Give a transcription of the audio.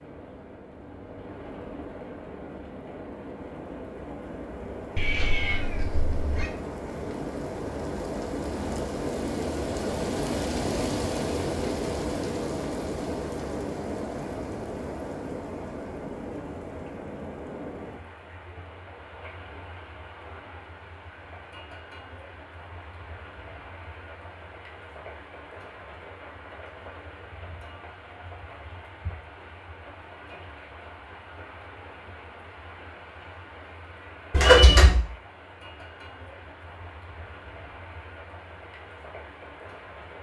(no speech)